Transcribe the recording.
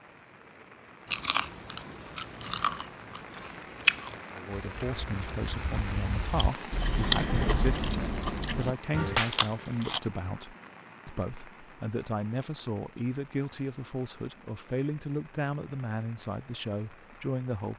Avoid a horseman close upon me on the path who had no resistance, that I came to myself and looked about, both, and that I never saw either guilty of the falsehood of failing to look down at the man inside the show during the whole